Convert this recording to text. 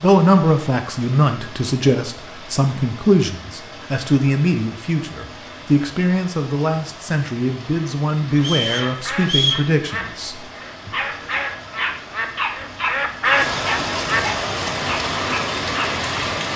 though a number of facts unite to suggest some conclusions as to the immediate future. The experience of the last century bids one beware of sweeping predictions.